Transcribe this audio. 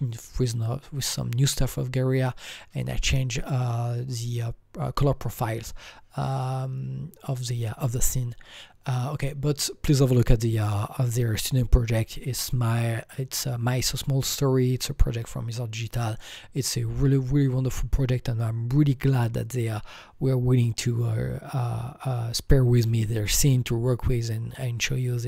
with some new stuff of Guerrilla, and I change the color profiles of the scene. Okay, but please have a look at the of their student project. It's My So Small Story. It's a project from Wizard Digital. It's a really wonderful project, and I'm really glad that they were willing to spare with me their scene to work with and show you